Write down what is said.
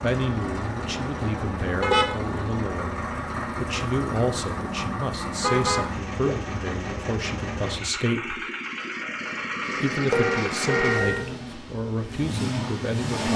Betty knew that she would leave him there alone, but she knew also that she must say something further to him before she could thus escape, even if it be a simple negative or a refusal to give any reply.